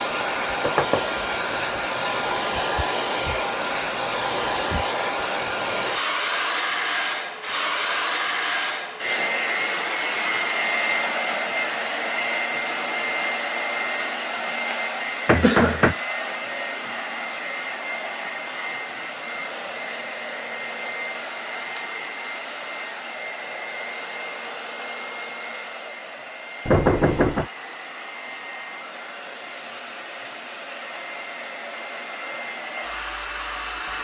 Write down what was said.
(no speech)